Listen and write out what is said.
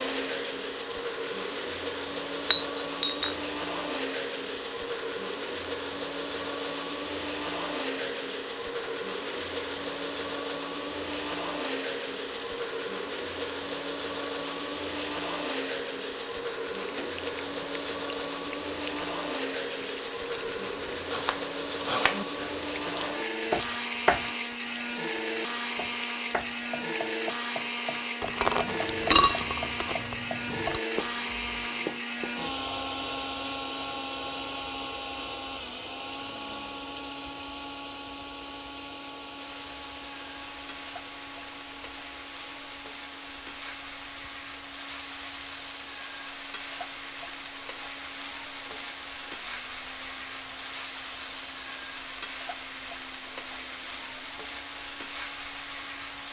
(no speech)